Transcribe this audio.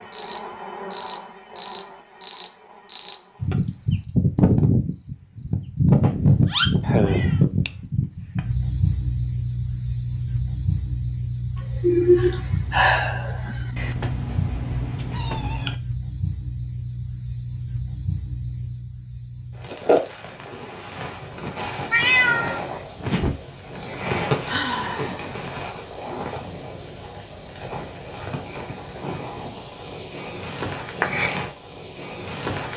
(no speech)